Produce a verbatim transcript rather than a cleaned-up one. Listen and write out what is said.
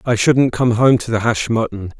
I shouldn't come home to the hash mutton.